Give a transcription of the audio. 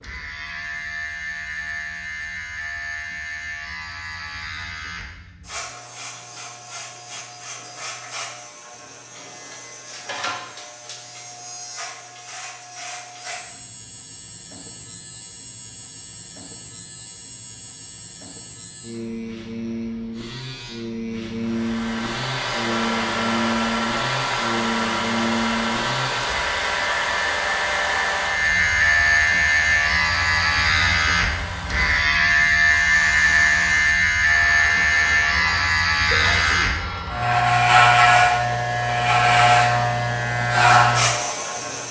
(no speech)